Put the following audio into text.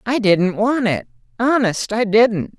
I didn't want it. Honest, I didn't.